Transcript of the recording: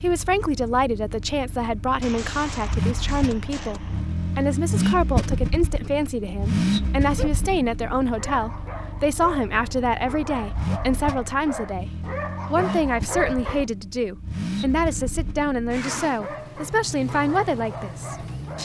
He was frankly delighted at the chance that had brought him in contact with these charming people. And as Mrs. Carbolt took an instant fancy to him, and as he was staying at their own hotel, they saw him after that every day, and several times a day. One thing I've certainly hated to do, and that is to sit down and learn to sew, especially in fine weather like this.